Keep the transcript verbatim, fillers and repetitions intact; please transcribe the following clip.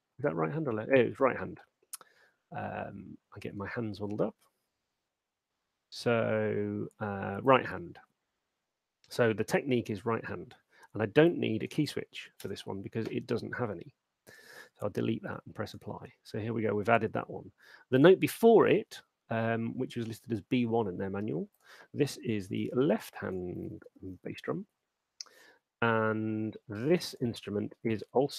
Is that right hand or left? Oh, it's right hand. Um, I get my hands muddled up. So uh, right hand. So the technique is right hand. And I don't need a key switch for this one because it doesn't have any. So I'll delete that and press apply. So here we go. We've added that one. The note before it, um, which was listed as B one in their manual, this is the left hand bass drum. And this instrument is also